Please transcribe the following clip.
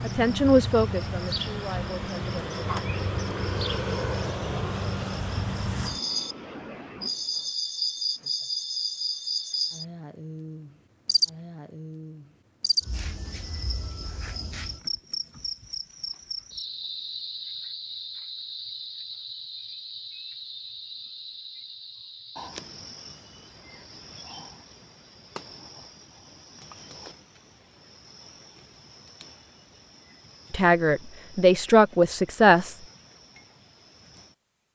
Attention was focused on the two rival presidential candidates. Taggart, they struck with success.